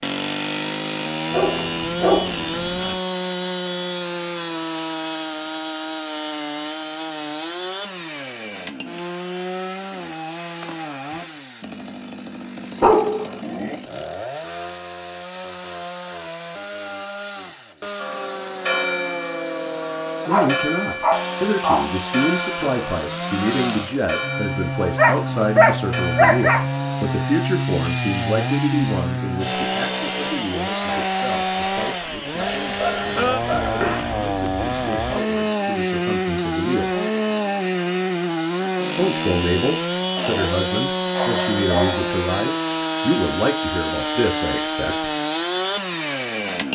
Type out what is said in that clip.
No, you cannot. Hitherto, the steering supply pipe emitting the jet has been placed outside of the circle of the wheel, but the future form seems likely to be one in which the axis of the wheel is itself replaced with the circumference of the wheel. "Don't go, Mabel," said her husband, as she made a move to ride. "You would like to hear about this, I expect."